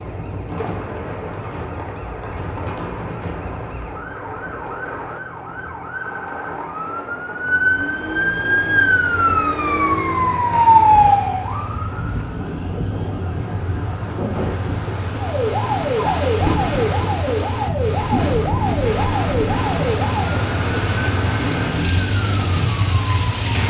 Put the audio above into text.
(no speech)